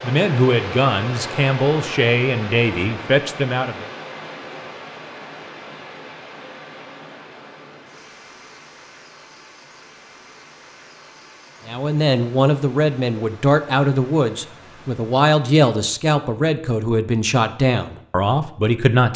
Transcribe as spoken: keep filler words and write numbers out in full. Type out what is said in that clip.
The men who had guns, Campbell, Shea, and Davy, fetched them out of it. Now and then, one of the red men would dart out of the woods with a wild yell to scalp a redcoat who had been shot down. Off, but he could not